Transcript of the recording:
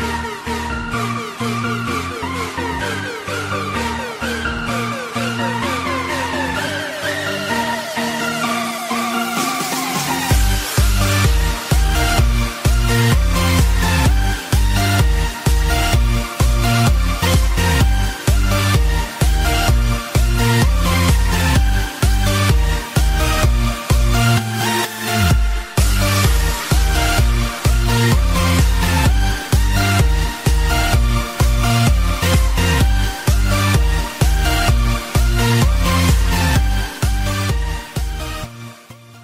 (no speech)